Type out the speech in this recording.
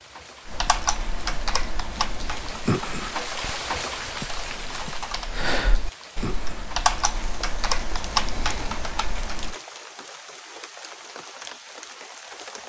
(no speech)